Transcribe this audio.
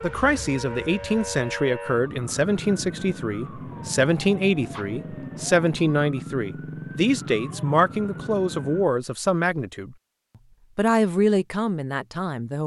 The crises of the 18th century occurred in 1763, 1783, 1793, these dates marking the close of wars of some magnitude. But I have really come in that time, though.